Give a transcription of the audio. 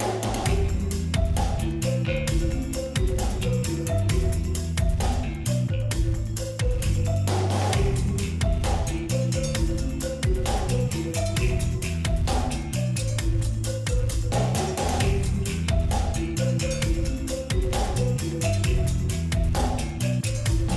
(no speech)